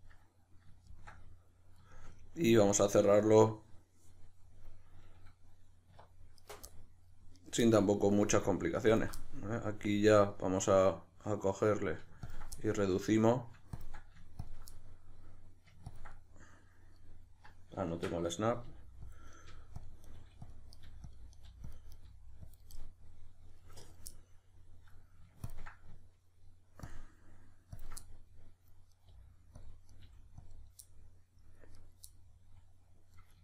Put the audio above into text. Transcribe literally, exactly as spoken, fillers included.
Y vamos a cerrarlo sin tampoco muchas complicaciones. ¿eh? Aquí ya vamos a, a cogerle y reducimos. Ah, no tengo el snap.